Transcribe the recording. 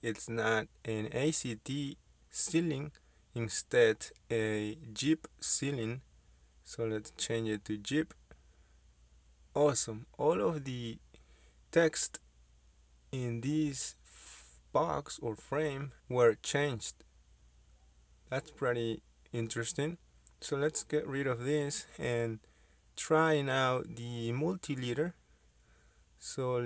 it's not an ACT ceiling, instead a Jeep ceiling. So let's change it to Jeep. Awesome. All of the text in this box or frame were changed. That's pretty interesting. So let's get rid of this and try now the multi-leader. So